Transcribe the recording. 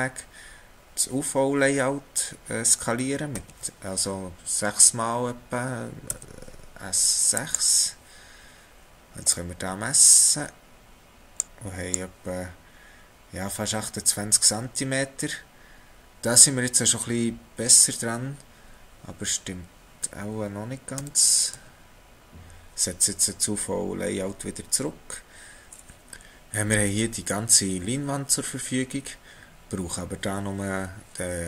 das UV-Layout skalieren, also 6x etwa S6. Jetzt können wir da messen und haben etwa fast 28 cm. Da sind wir jetzt schon ein bisschen besser dran, aber stimmt auch noch nicht ganz. Ich setze jetzt das UV-Layout wieder zurück. Wir haben hier die ganze Leinwand zur Verfügung, brauchen aber da nur den